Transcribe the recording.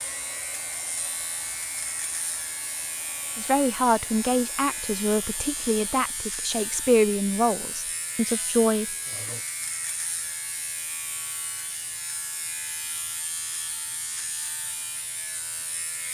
It's very hard to engage actors who are particularly adapted to Shakespearean roles. Sense of joy.